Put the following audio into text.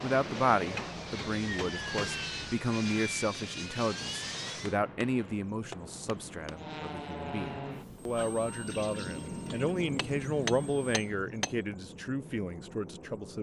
Without the body, the brain would, of course, become a mere selfish intelligence, without any of the emotional substratum of a human being. Allow Roger to bother him, and only an occasional rumble of anger indicated his true feelings towards the troublesome